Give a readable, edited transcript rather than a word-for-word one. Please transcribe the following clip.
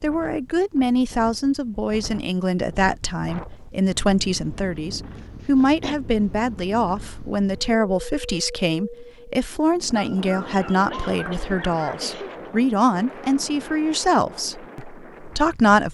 There were a good many thousands of boys in England at that time, in the 20s and 30s, who might have been badly off when the terrible 50s came if Florence Nightingale had not played with her dolls. Read on and see for yourselves. Talk not of